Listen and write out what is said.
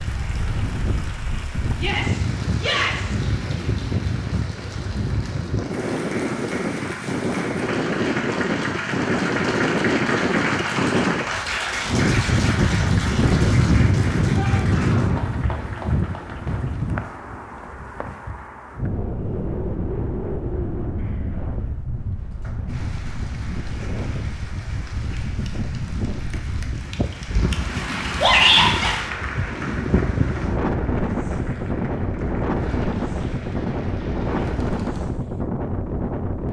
Yes! Yes!